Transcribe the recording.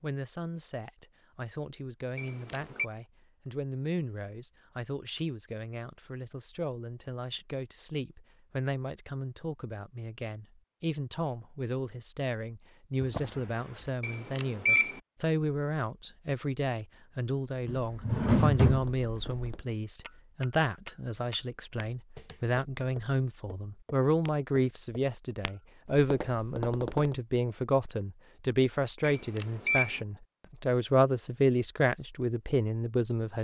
When the sun set, I thought he was going in the back way, and when the moon rose, I thought she was going out for a little stroll until I should go to sleep, when they might come and talk about me again. Even Tom, with all his staring, knew as little about the sermon as any of us. So we were out, every day, and all day long, finding our meals when we pleased, and that, as I shall explain, without going home for them. Were all my griefs of yesterday, overcome and on the point of being forgotten, to be frustrated in this fashion, I was rather severely scratched with a pin in the bosom of her